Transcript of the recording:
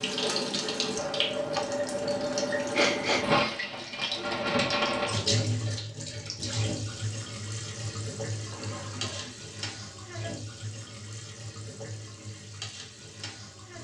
(no speech)